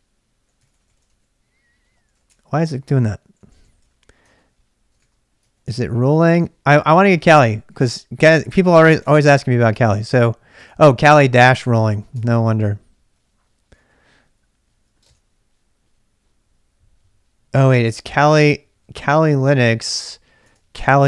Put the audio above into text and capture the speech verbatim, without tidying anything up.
Why is it doing that? Is it rolling? I, I want to get Kali because people are always, always asking me about Kali. So, oh, Kali dash rolling. No wonder. Oh, wait, it's Kali, Kali Linux, Kali